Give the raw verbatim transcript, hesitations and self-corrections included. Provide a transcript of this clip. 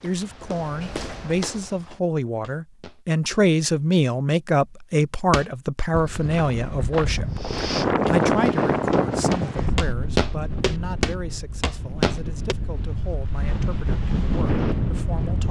ears of corn, vases of holy water, and trays of meal make up a part of the paraphernalia of worship. I tried to record some of the prayers, but am not very successful, as it is difficult to hold my interpreter to the word. The formal